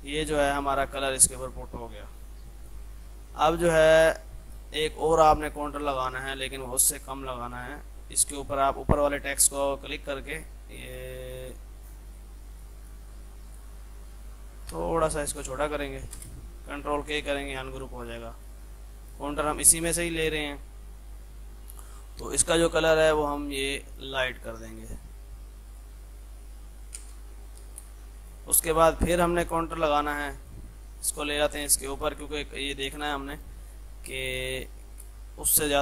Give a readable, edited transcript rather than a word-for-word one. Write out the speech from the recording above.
ये जो है हमारा कलर इसके ऊपर पुट हो गया। अब जो है एक और आपने काउंटर लगाना है, लेकिन वो उससे कम लगाना है। इसके ऊपर आप ऊपर वाले टेक्स्ट को क्लिक करके ये थोड़ा सा इसको छोटा करेंगे, कंट्रोल के करेंगे, अनग्रुप हो जाएगा। काउंटर हम इसी में से ही ले रहे हैं, तो इसका जो कलर है वो हम ये लाइट कर देंगे। उसके बाद फिर हमने काउंटर लगाना है, इसको ले जाते हैं इसके ऊपर, क्योंकि ये देखना है हमने कि उससे ज़्यादा